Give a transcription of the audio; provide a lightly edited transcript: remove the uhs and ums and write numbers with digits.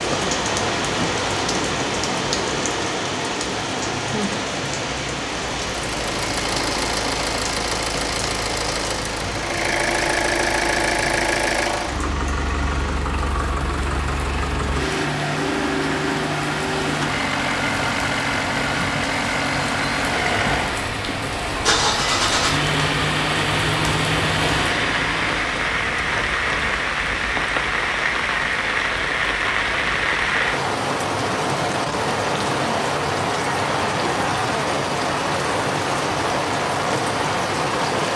(no speech)